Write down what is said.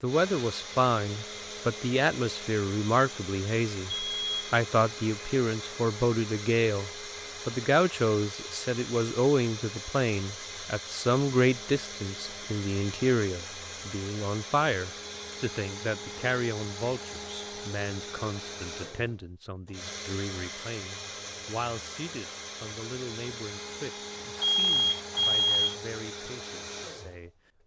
The weather was fine, but the atmosphere remarkably hazy. I thought the appearance foreboded a gale, but the gauchos said it was owing to the plain, at some great distance in the interior, being on fire. To think that the carrion vultures manned constant attendance on these dreary plains, while seated on the little neighboring cliffs, seemed by their very patience to say,